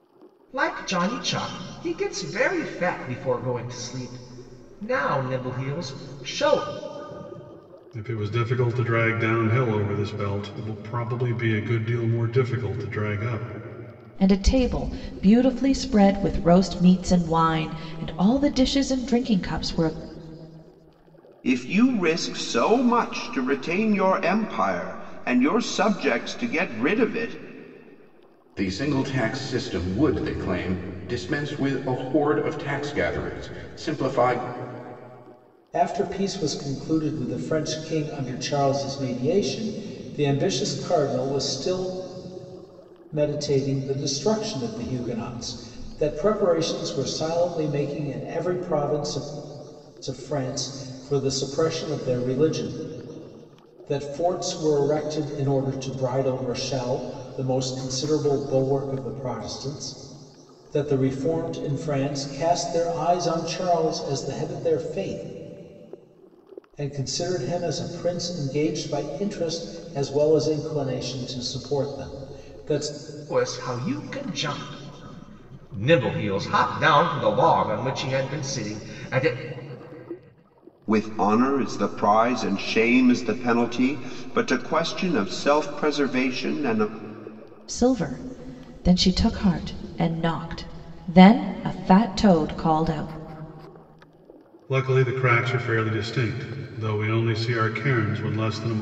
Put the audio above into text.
Like Johnny Chuck, he gets very fat before going to sleep. Now, Nimbleheels, show him. If it was difficult to drag downhill over this belt, it will probably be a good deal more difficult to drag up. And a table, beautifully spread with roast meats and wine, and all the dishes and drinking cups were... If you risk so much to retain your empire, and your subjects to get rid of it... The single tax system would, they claim, dispense with a horde of tax gatherers, simplified... After peace was concluded with the French king under Charles's mediation, the ambitious cardinal was still meditating the destruction of the Huguenots, that preparations were silently making in every province of France for the suppression of their religion, that forts were erected in order to bridle Rochelle, the most considerable bulwark of the Protestants, that the Reformed in France cast their eyes on Charles as the head of their faith, and considered him as a prince engaged by interest as well as inclination to support them. That's how you can jump. Nimbleheels hopped down from the log on which he had been sitting, and with honor is the prize and shame is the penalty, but a question of self-preservation and of... Silver. Then she took heart and knocked. Then a fat toad called out. Luckily the cracks are fairly distinct, though we only see our cairns when less than a